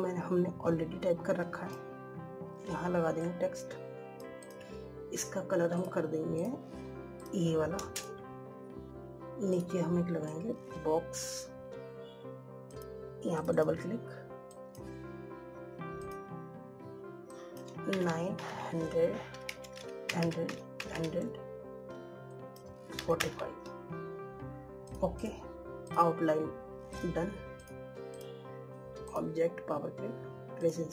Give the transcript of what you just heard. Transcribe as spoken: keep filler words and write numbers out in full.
मैंने हमने already type कर रखा है। यहाँ लगा देंगे टेक्स्ट। इसका कलर हम कर देंगे ये वाला। नीचे हम एक लगाएंगे बॉक्स, यहाँ पर double click, nine hundred hundred hundred forty five. Okay, outline done. Object power click, place